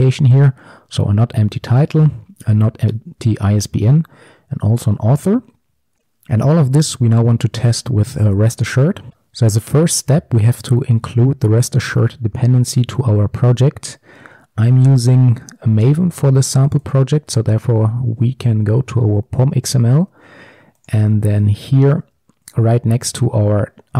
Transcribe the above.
here, so a not empty title, a not empty ISBN, and also an author. And all of this we now want to test with Rest Assured. So as a first step, we have to include the Rest Assured dependency to our project. I'm using a Maven for the sample project, so therefore we can go to our POM XML, and then here right next to our